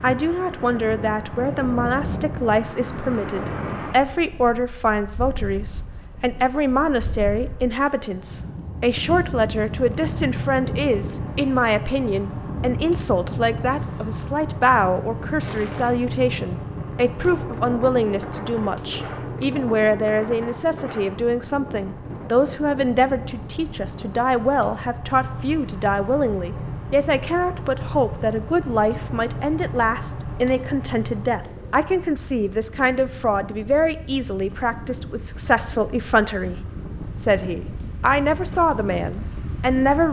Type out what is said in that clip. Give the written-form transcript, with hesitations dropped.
I do not wonder that where the monastic life is permitted, every order finds votaries, and every monastery inhabitants. A short letter to a distant friend is, in my opinion, an insult like that of a slight bow or cursory salutation, a proof of unwillingness to do much, even where there is a necessity of doing something. Those who have endeavoured to teach us to die well have taught few to die willingly. Yet I cannot but hope that a good life might end at last in a contented death. I can conceive this kind of fraud to be very easily practised with successful effrontery," said he. "I never saw the man, and never